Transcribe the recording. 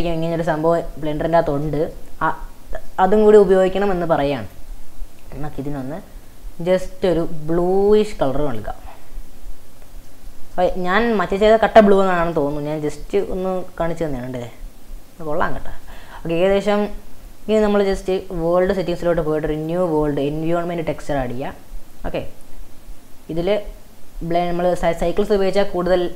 ഇങ്ങനൊരു സംഭവം ബ്ലെൻഡറിൻ്റെ അകത്തുണ്ട്, അതും കൂടി ഉപയോഗിക്കണമെന്ന് പറയാണ്. നമുക്കിതിനൊന്ന് ജസ്റ്റ് ഒരു ബ്ലൂയിഷ് കളർ നൽകാം. ഞാൻ മറ്റേ ചെയ്ത കട്ട ബ്ലൂ എന്നാണെന്ന് തോന്നുന്നു, ഞാൻ ജസ്റ്റ് ഒന്ന് കാണിച്ചു തന്നെയാണ്. കൊള്ളാം കേട്ടോ. ഓക്കെ, ഏകദേശം ഇനി നമ്മൾ ജസ്റ്റ് വേൾഡ് സെറ്റിങ്സിലോട്ട് പോയിട്ട് ഒരു new world environment texture add ചെയ്യുക. ഓക്കെ, ഇതിൽ നമ്മൾ സൈക്കിൾസ് ഉപയോഗിച്ചാൽ കൂടുതൽ